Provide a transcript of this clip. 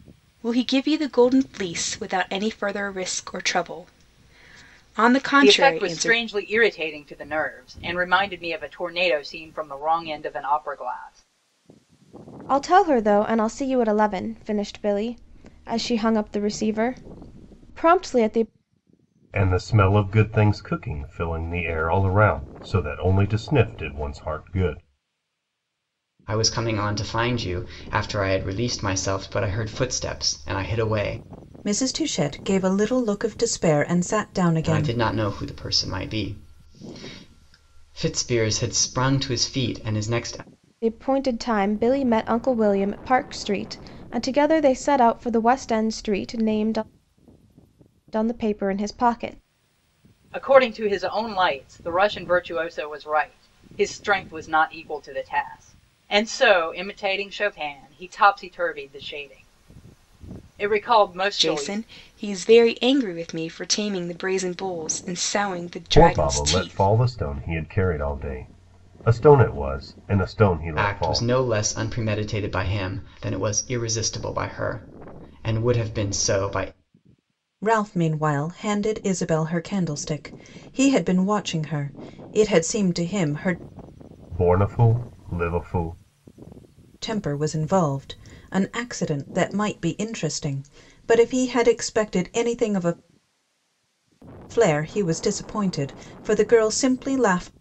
Will he give you the golden fleece without any further risk or trouble? On the contrary, the effect was strangely irritating to the nerves, and reminded me of a tornado seen from the wrong end of an opera glass. "I'll tell her, though, and I'll see you at 11, finished Billy, as she hung up the receiver. Promptly at the... And the smell of good things cooking filling the air all around, so that only to sniff did one's heart good. I was coming on to find you after I had released myself, but I heard footsteps, and I hid away." Mrs. Touchett gave a little look of despair and sat down again. I did not know who the person might be. Fitzspiers had sprung to his feet, and his next... The appointed time, Billy met Uncle William at Park Street, and together they set out for the West End street named on the paper in his pocket. According to his own lights, the Russian virtuoso was right. His strength was not equal to the task. And so, imitating Chopin, he topsy-turvied the shading. It recalled most Jason, he is very angry with me for taming the brazen bulls and sowing the dragon's teeth. Poor Baba let fall the stone he had carried all day. A stone it was, and a stone he let fall. The act was no less unpremeditated by him than it was irresistible by her, and would have been so by... Ralph, meanwhile, handed Isabel her candlestick. He had been watching her. It had seemed to him her... Born a fool, live a fool. Temper was involved, an accident that might be interesting, but if he had expected anything of a flair he was disappointed, for the girl simply laughed